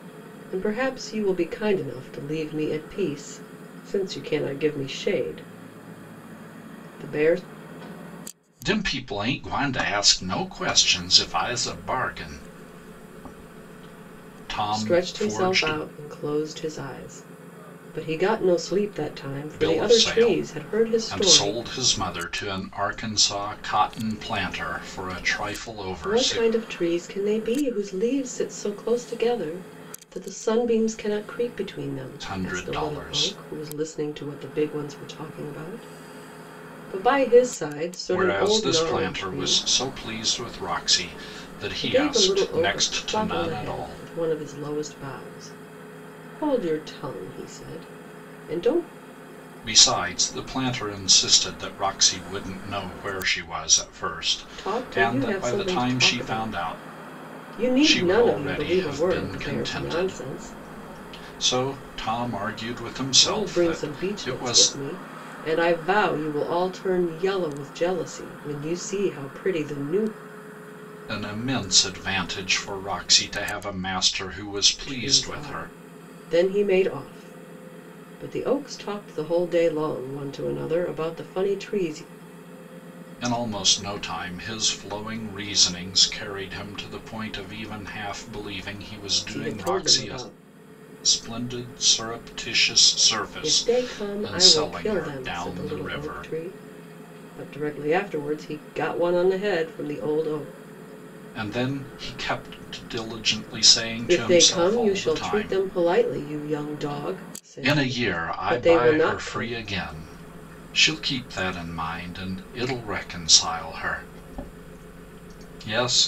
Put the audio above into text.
and perhaps you will be kind enough to leave me at peace, since you cannot give me shade." The bear, "Them people ain't going to ask no questions if I's a bargain." Tom stretched himself out and closed his eyes. But he got no sleep that time, for the other trees had heard his story and sold his mother to an Arkansas cotton planter for a trifle over What kind of trees can they be whose leaves sit so close together that the sunbeams cannot creep between them? $100. The little oak, who was listening to what the big ones were talking about. But by his side stood an old this planter tree. Was so pleased with Roxy that he asked next to none at all. With one of his lowest bows. "Hold your tongue," he said, "and don't..." Besides, the planter insisted that Roxy wouldn't know where she was at first, and that by the time she found out, she would already have been contented. So Tom argued with himself that it was... And I vow you will all turn yellow with jealousy when you see how pretty the new... An immense advantage for Roxy to have a master who was pleased with her. Then he made off. But the oaks talked the whole day long, one to another, about the funny trees. In almost no time, his flowing reasonings carried him to the point of even half believing he was doing Roxy a splendid, surreptitious service and selling her down the river. But directly afterwards, he got one on the head from the old oak. And then he kept diligently saying to himself all the time, "If they come, you shall treat them politely, you young dog." In a year, I buy her free again. She'll keep that in mind, and it'll reconcile her. Yes,